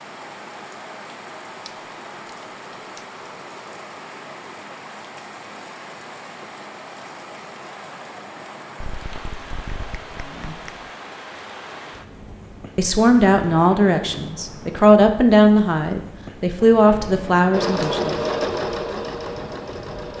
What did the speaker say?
They swarmed out in all directions. They crawled up and down the hive. They flew off to the flowers and bushes.